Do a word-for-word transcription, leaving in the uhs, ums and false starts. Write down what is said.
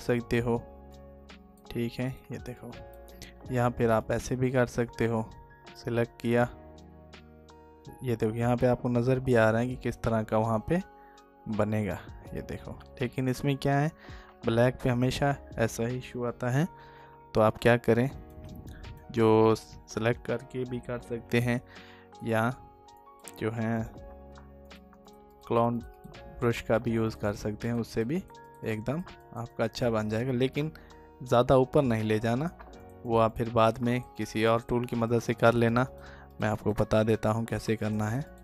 सकते हो। ठीक है, ये देखो यहाँ पर आप ऐसे भी कर सकते हो। सिलेक्ट किया, ये देखो यहाँ पे आपको नज़र भी आ रहा है कि किस तरह का वहाँ पे बनेगा, ये देखो। लेकिन इसमें क्या है, ब्लैक पे हमेशा ऐसा ही इशू आता है। तो आप क्या करें, जो सेलेक्ट करके भी कर सकते हैं या जो है क्लोन ब्रश का भी यूज़ कर सकते हैं, उससे भी एकदम आपका अच्छा बन जाएगा। लेकिन ज़्यादा ऊपर नहीं ले जाना, वो आप फिर बाद में किसी और टूल की मदद से कर लेना। मैं आपको बता देता हूँ कैसे करना है।